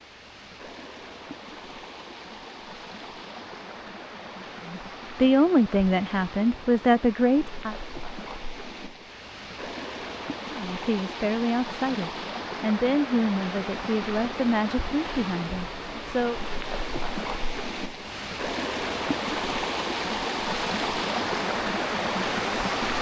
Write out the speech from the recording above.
The only thing that happened was that the great he was fairly outside it, and then he remembered that he had left the magic flute behind him, so